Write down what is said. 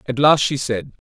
At last she said,